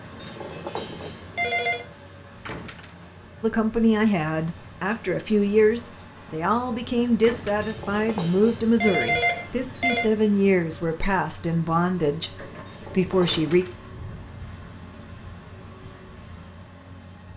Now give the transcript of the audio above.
The company I had. After a few years, they all became dissatisfied and moved to Missouri. 57 years were passed in bondage before she